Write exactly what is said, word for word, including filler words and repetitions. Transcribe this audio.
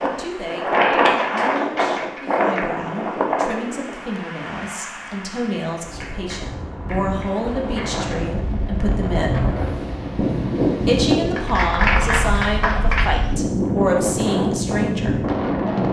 Toothache, eyebrow, trimmings of the fingernails, and toenails of the patient. Bore a hole in a beech tree and put them in. Itching in the palm is a sign of a fight or of seeing a stranger.